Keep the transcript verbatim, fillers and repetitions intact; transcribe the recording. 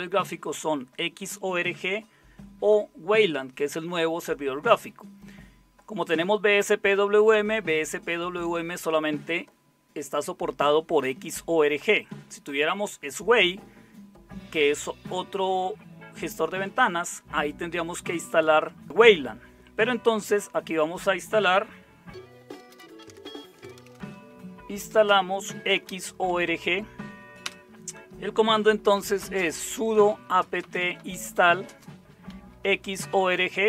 gráficos son X O R G o Wayland, que es el nuevo servidor gráfico. Como tenemos B S P W M, B S P W M solamente está soportado por X O R G. Si tuviéramos Sway, que es otro gestor de ventanas, ahí tendríamos que instalar Wayland. Pero entonces aquí vamos a instalar, instalamos X O R G. El comando entonces es sudo apt install X O R G.